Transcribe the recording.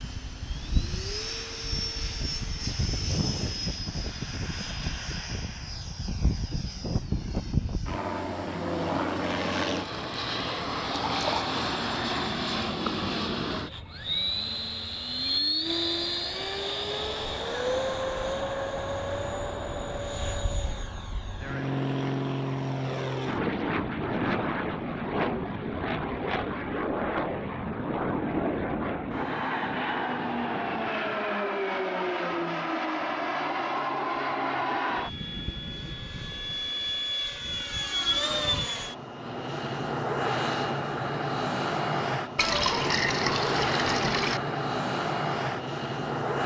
(no speech)